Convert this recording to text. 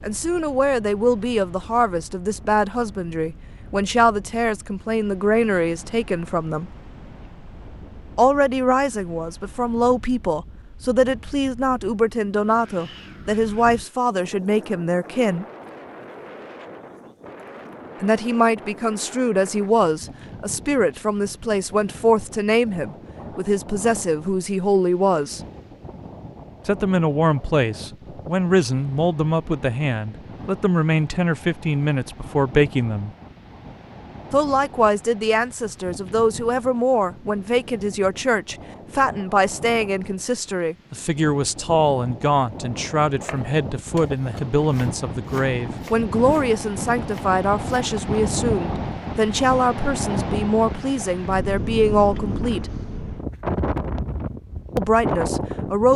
and soon aware they will be of the harvest of this bad husbandry, when shall the tares complain the granary is taken from them. Already rising was, but from low people, so that it pleased not Ubertin Donato that his wife's father should make him their kin, and that he might be construed as he was, a spirit from this place went forth to name him, with his possessive whose he wholly was. Set them in a warm place. When risen, mold them up with the hand. Let them remain 10 or 15 minutes before baking them. So likewise did the ancestors of those who evermore, when vacant is your church, fatten by staying in consistory. The figure was tall and gaunt, and shrouded from head to foot in the habiliments of the grave. When glorious and sanctified our fleshes we assumed, then shall our persons be more pleasing by their being all complete. Brightness arose